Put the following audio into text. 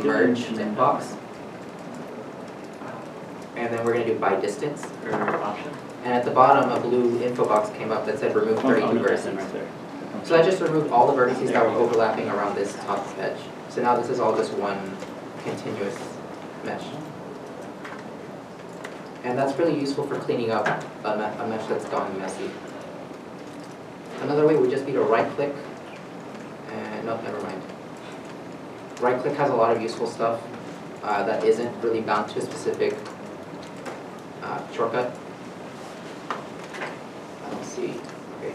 merge box. And then we're going to do by distance. Option. And at the bottom, a blue info box came up that said remove 32 vertices. Right there. So that just removed all the vertices that were overlapping around this top edge. So now this is all just one continuous mesh. And that's really useful for cleaning up a mesh that's gone messy. Another way would just be to right-click, and nope, never mind. Right-click has a lot of useful stuff that isn't really bound to a specific shortcut. I don't see.